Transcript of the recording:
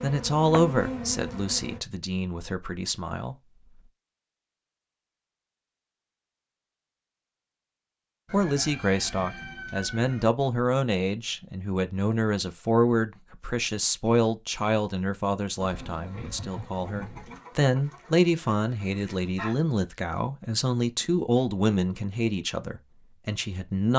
"Then it's all over," said Lucy to the Dean with her pretty smile. Poor Lizzie Greystock, as men double her own age, and who had known her as a forward, capricious, spoiled child in her father's lifetime, would still call her. Then Lady Fawn hated Lady Linlithgow as only two old women can hate each other, and she had not